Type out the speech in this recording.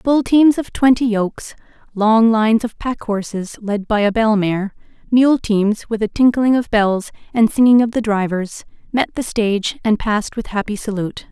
bull teams of 20 yokes, long lines of pack horses led by a bell mare, mule teams with a tinkling of bells and singing of the drivers, met the stage and passed with happy salute.